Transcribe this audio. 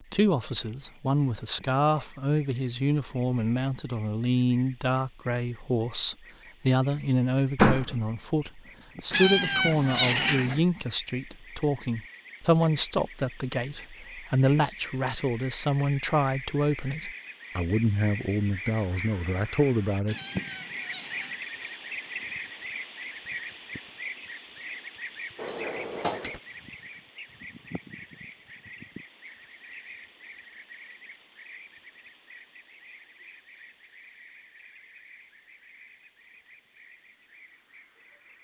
Two officers, one with a scarf over his uniform and mounted on a lean, dark grey horse, the other in an overcoat and on foot, stood at the corner of Ilyinka Street talking. Someone stopped at the gate, and the latch rattled as someone tried to open it. I wouldn't have old McDowells know that I told about it.